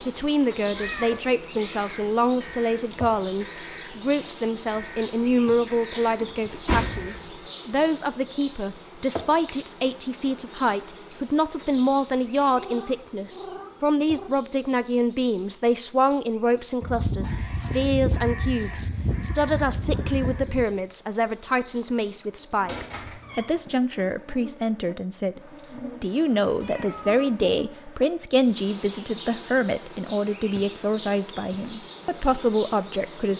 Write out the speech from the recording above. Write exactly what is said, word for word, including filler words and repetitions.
Between the girders they draped themselves in long stellated garlands, grouped themselves in innumerable kaleidoscopic patterns. Those of the keeper, despite its eighty feet of height, could not have been more than a yard in thickness. From these Brobdingnagian beams they swung in ropes and clusters, spheres and cubes, studded as thickly with the pyramids as ever Titan's mace with spikes. At this juncture a priest entered and said, "Do you know that this very day Prince Genji visited the hermit in order to be exorcised by him? What possible object could his